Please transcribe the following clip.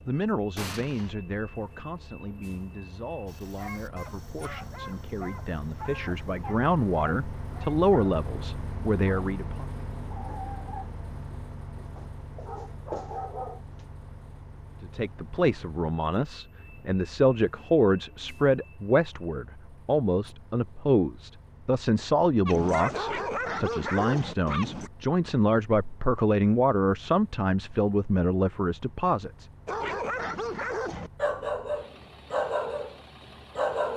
The minerals of veins are therefore constantly being dissolved along their upper portions and carried down the fissures by groundwater to lower levels, where they are redeposited. To take the place of Romanus, and the Seljuk hordes spread westward, almost unopposed. Thus insoluble rocks, such as limestones, joints enlarged by percolating water, are sometimes filled with metalliferous deposits.